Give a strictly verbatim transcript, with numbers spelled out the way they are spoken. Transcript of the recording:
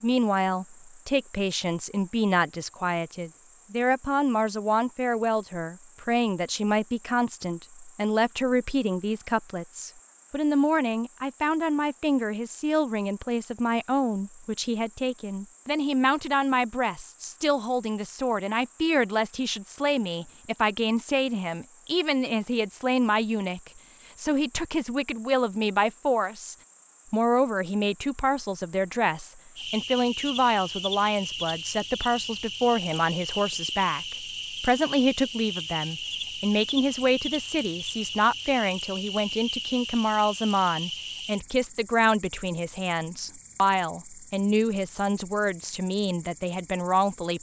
Meanwhile, take patience and be not disquieted." Thereupon Marzawan farewelled her, praying that she might be constant, and left her repeating these couplets: "But in the morning I found on my finger his seal ring in place of my own, which he had taken. Then he mounted on my breast, still holding the sword, and I feared lest he should slay me, if I gainsayed him, even as he had slain my eunuch; so he took his wicked will of me by force." Moreover, he made two parcels of their dress and, filling two vials with the lion's blood, set the parcels before him on his horse's back. Presently he took leave of them and, making his way to the city, ceased not faring till he went in to King Kamar al Zaman and kissed the ground between his hands, while and knew his son's words to mean that they had been wrongfully